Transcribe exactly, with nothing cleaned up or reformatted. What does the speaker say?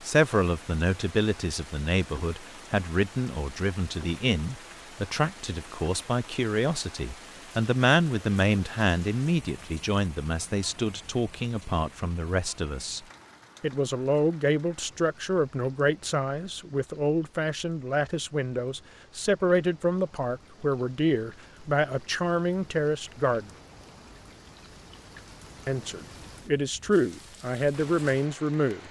Several of the notabilities of the neighbourhood had ridden or driven to the inn, attracted of course by curiosity, and the man with the maimed hand immediately joined them as they stood talking apart from the rest of us. It was a low, gabled structure of no great size, with old-fashioned lattice windows, separated from the park, where were deer, by a charming terraced garden. Answered. It is true, I had the remains removed,